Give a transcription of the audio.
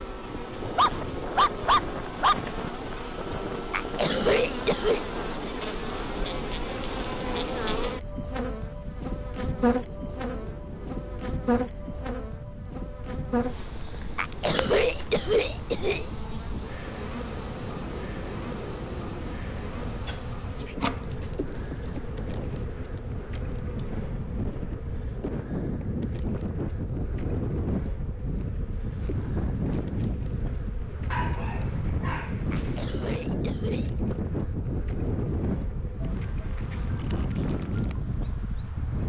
(no speech)